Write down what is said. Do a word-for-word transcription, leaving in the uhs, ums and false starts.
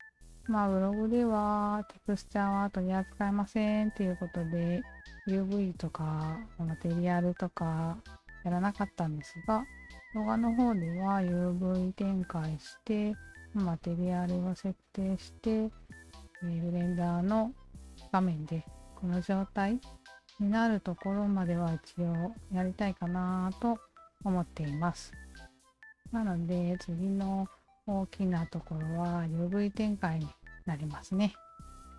まあブログではテクスチャーは取り扱いませんっていうことで ユーブイ とかマテリアルとかやらなかったんですが、動画の方では ユーブイ 展開してマテリアルを設定してブレンダーの画面でこの状態になるところまでは一応やりたいかなと思っています。なので次の大きなところは ユーブイ 展開になりますね。